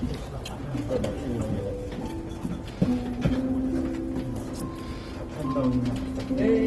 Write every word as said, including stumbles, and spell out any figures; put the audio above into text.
(no speech)